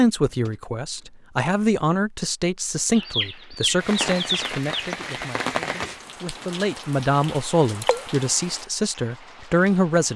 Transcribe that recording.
With your request, I have the honor to state succinctly the circumstances connected with my acquaintance with the late Madame Ossoli, your deceased sister, during her residence